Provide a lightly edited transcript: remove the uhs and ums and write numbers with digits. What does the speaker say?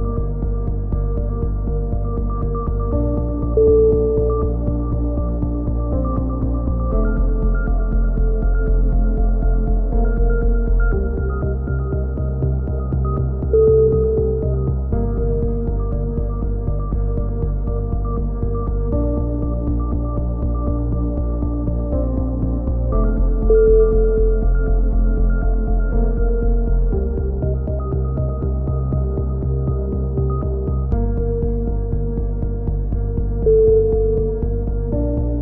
(no speech)